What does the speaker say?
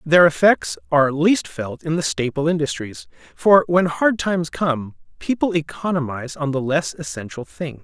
Their effects are least felt in the staple industries, for when hard times come, people economize on the less essential things.